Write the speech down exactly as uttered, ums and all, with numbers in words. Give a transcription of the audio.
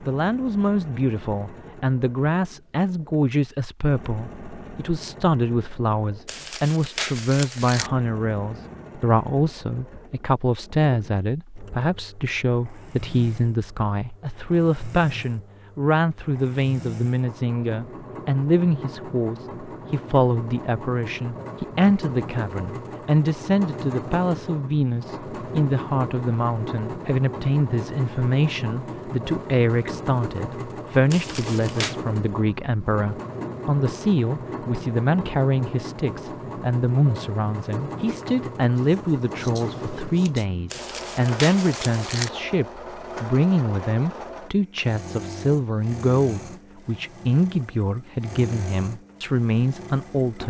The land was most beautiful, and the grass as gorgeous as purple. It was studded with flowers, and was traversed by honey rills. There are also a couple of stairs added, perhaps to show that he is in the sky. A thrill of passion ran through the veins of the Minnesänger, and leaving his horse, he followed the apparition. He entered the cavern, and descended to the Palace of Venus in the heart of the mountain. Having obtained this information, the two Eireks started, furnished with letters from the Greek Emperor. On the seal, we see the man carrying his sticks, and the moon surrounds him. He stood and lived with the trolls for three days, and then returned to his ship, bringing with him two chests of silver and gold, which Ingiborg had given him. It remains unaltered.